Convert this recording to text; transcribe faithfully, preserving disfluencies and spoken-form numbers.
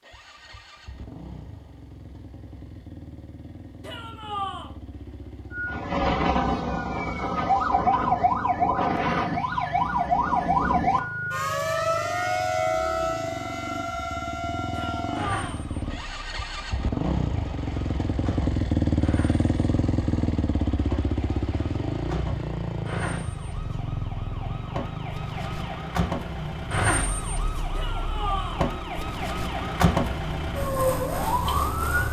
(no speech)